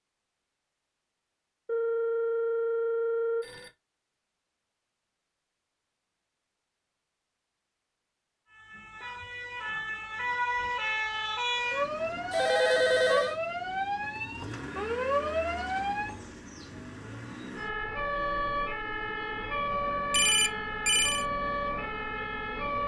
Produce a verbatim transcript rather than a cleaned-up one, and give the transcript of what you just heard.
(no speech)